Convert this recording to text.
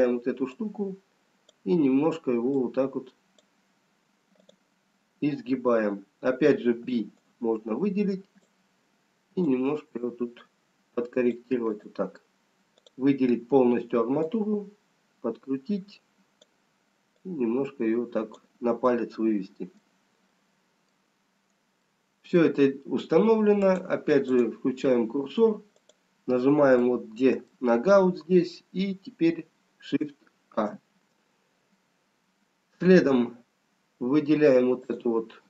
Вот эту штуку и немножко его вот так вот изгибаем. Опять же B можно выделить и немножко его тут подкорректировать вот так. Выделить полностью арматуру, подкрутить и немножко ее так на палец вывести. Все это установлено. Опять же включаем курсор, нажимаем вот где нога вот здесь и теперь Shift-A. Следом выделяем вот эту вот